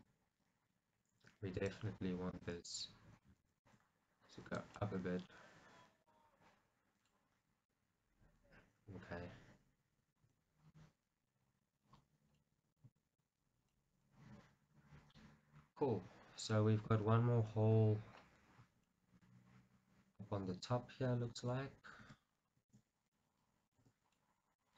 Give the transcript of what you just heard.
We definitely want this to go up a bit. Okay. Cool. So we've got one more hole up on the top here, looks like.